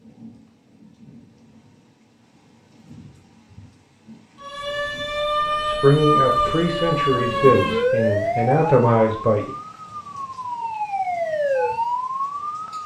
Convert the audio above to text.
Springing up 3 centuries since and anathemized by